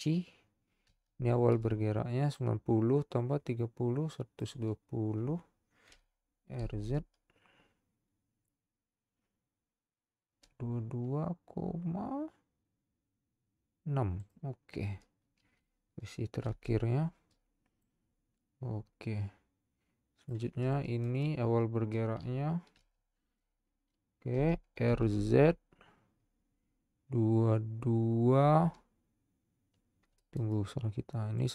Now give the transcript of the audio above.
Ini awal bergeraknya 90 tambah 30 120 RZ 22,6. Oke, posisi terakhirnya. Oke, selanjutnya ini awal bergeraknya. Oke, RZ 22, tunggu salah kita, ini